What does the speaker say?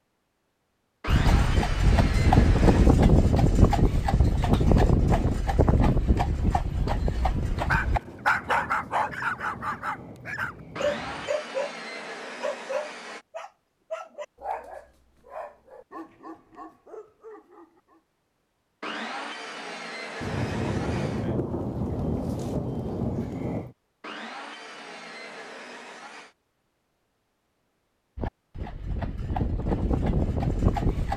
(no speech)